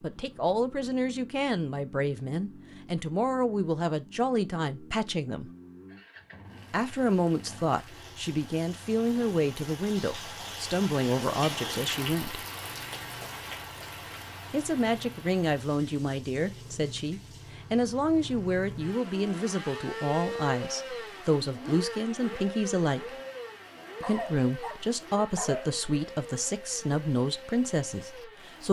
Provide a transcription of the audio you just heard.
But take all the prisoners you can, my brave men, and tomorrow we will have a jolly time patching them." After a moment's thought, she began feeling her way to the window, stumbling over objects as she went. "It's a magic ring I've loaned you, my dear," said she, "and as long as you wear it, you will be invisible to all eyes, those of blueskins and pinkies alike." Room just opposite the suite of the 6 snub-nosed princesses, so